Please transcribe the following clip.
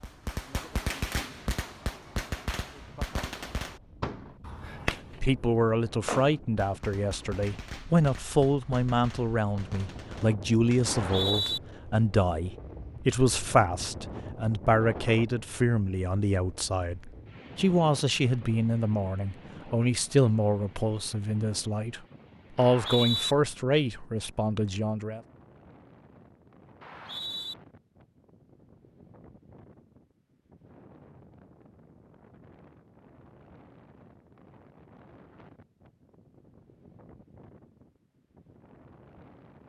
People were a little frightened after yesterday. Why not fold my mantle round me, like Julius of old, and die? It was fast, and barricaded firmly on the outside. She was as she had been in the morning, only still more repulsive in this light. "All's going first rate," responded Jondrette.